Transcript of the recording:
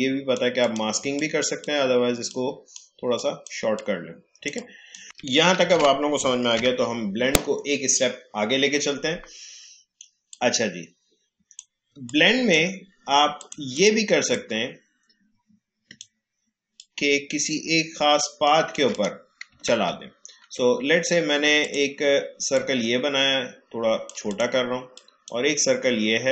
ये भी पता है कि आप मास्किंग भी कर सकते हैं, अदरवाइज इसको थोड़ा सा शॉर्ट कर लें। ठीक है, यहाँ तक अब आप लोगों को समझ में आ गया, तो हम ब्लेंड को एक स्टेप आगे लेके चलते हैं। अच्छा जी, ब्लेंड में आप ये भी कर सकते हैं कि किसी एक खास पाथ के ऊपर चला दें। सो लेट्स से मैंने एक सर्कल ये बनाया है, थोड़ा छोटा कर रहा हूँ, और एक सर्कल ये है